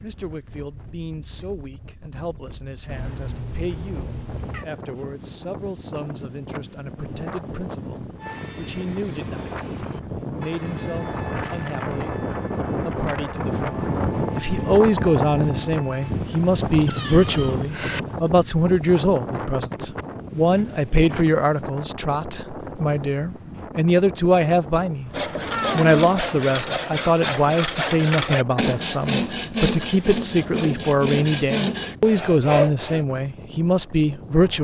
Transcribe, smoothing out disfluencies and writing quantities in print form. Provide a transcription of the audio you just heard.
Mr. Wickfield being so weak and helpless in his hands as to pay you, afterwards, several sums of interest on a pretended principal, which he knew did not exist, made himself, unhappily, a party to the fraud. If he always goes on in the same way, he must be, virtually, about 200 years old at present. One I paid for your articles, Trot, my dear, and the other 2 I have by me. When I lost the rest, I thought it wise to say nothing about that sum, but to keep it secretly for a rainy day. If he always goes on in the same way, he must be, virtually,